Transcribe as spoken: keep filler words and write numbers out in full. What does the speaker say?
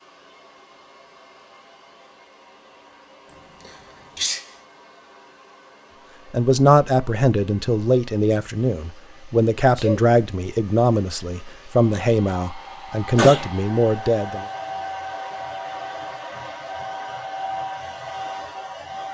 and was not apprehended until late in the afternoon, when the captain dragged me ignominiously from the haymow and conducted me more dead than